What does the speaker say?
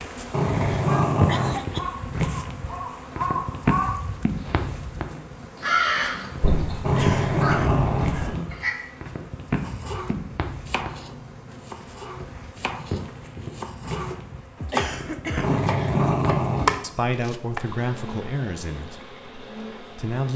Spied out orthographical errors in it. To now